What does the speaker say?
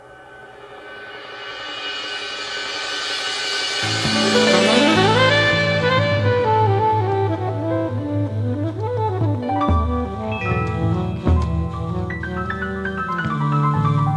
(no speech)